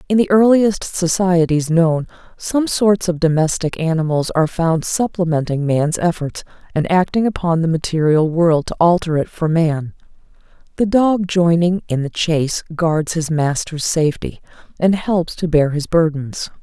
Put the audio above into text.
In the earliest societies known, some sorts of domestic animals are found supplementing man's efforts and acting upon the material world to alter it for man. The dog joining in the chase guards his master's safety and helps to bear his burdens.